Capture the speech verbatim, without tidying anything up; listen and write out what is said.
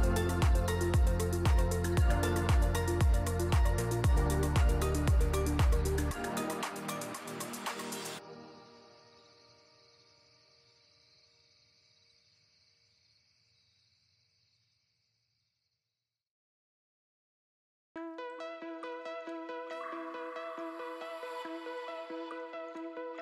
(no speech)